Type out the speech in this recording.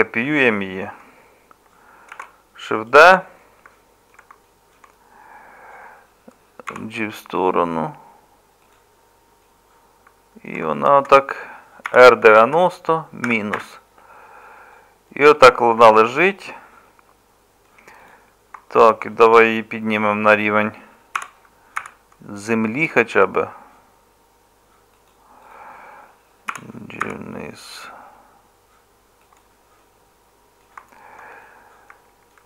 appuiez Shift-D, G в сторону, і вона так R90 мінус. І отак вона лежить. Так, і давай її піднімемо на рівень землі хоча б. Вниз.